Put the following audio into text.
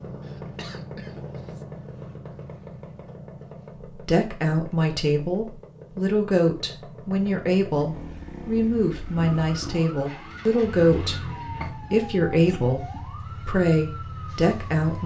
Deck out my table, little goat, when you're able. Remove my nice table, little goat, if you're able. Pray, deck out